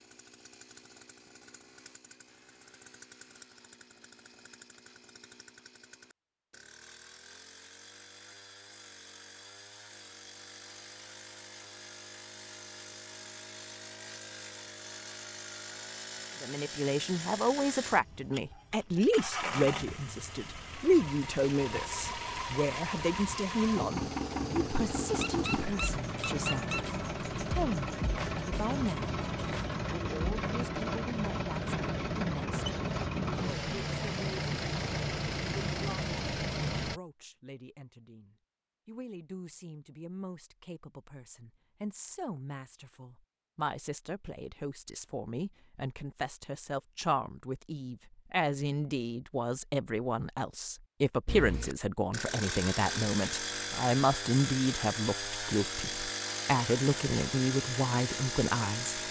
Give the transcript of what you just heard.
Manipulation have always attracted me. At least Reggie insisted. Will you tell me this? Where have they been staying in London? You persistent person, she said. Tell me, if I know, will all those people we met outside the next approach, Lady Enterdean. You really do seem to be a most capable person, and so masterful. My sister played hostess for me, and confessed herself charmed with Eve, as indeed was everyone else. If appearances had gone for anything at that moment, I must indeed have looked guilty. Added looking at me with wide open eyes,